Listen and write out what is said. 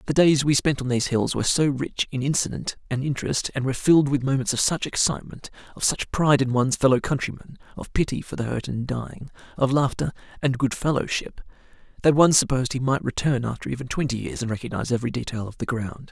The days we spent on these hills were so rich in incident and interest, and were filled with moments of such excitement, of such pride in one's fellow countrymen, of pity for the hurt and dying, of laughter and good fellowship, that one supposed he might return after even 20 years and recognise every detail of the ground.